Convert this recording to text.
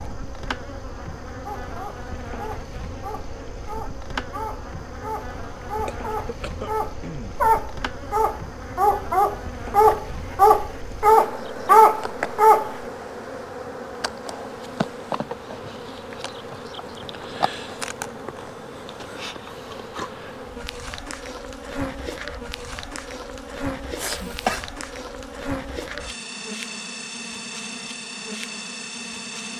(no speech)